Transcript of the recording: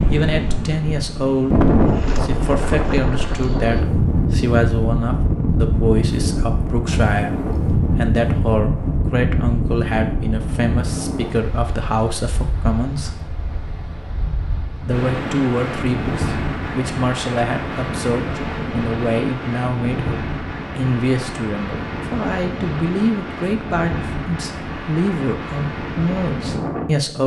Even at 10 years old, she perfectly understood that she was one of the voices of Brookshire, and that her great-uncle had been a famous Speaker of the House of Commons. There were 2 or 3 books which Marcella had absorbed in a way it now made her envious to Randall. Try to believe a great part of its liver or nerves. Yes,